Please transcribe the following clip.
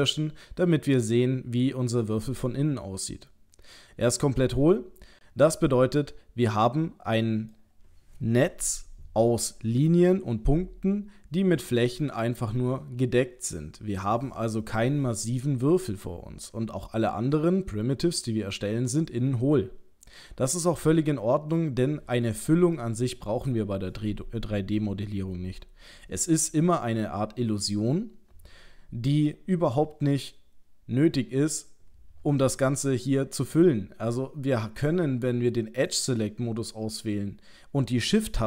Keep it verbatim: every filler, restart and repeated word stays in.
löschen, damit wir sehen, wie unser Würfel von innen aussieht. Er ist komplett hohl. Das bedeutet, wir haben ein Netz aus Linien und Punkten, die mit Flächen einfach nur gedeckt sind. Wir haben also keinen massiven Würfel vor uns und auch alle anderen Primitives, die wir erstellen, sind innen hohl. Das ist auch völlig in Ordnung, denn eine Füllung an sich brauchen wir bei der drei D-Modellierung nicht. Es ist immer eine Art Illusion, die überhaupt nicht nötig ist, um das Ganze hier zu füllen. Also wir können, wenn wir den Edge-Select-Modus auswählen und die Shift-Taste